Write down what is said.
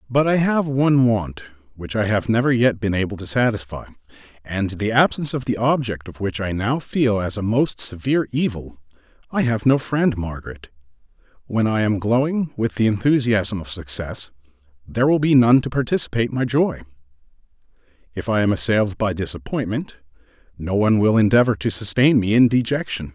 But I have one want, which I have never yet been able to satisfy, and the absence of the object of which I now feel as a most severe evil. I have no friend, Margaret. When I am glowing with the enthusiasm of success, there will be none to participate my joy. If I am assailed by disappointment, no one will endeavor to sustain me in dejection.